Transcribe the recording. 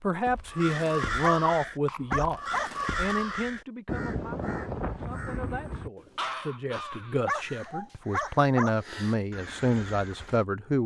Perhaps he has run off with the yacht and intends to become a pilot. Something of that sort, suggested Gus Shepard. It was plain enough to me as soon as I discovered who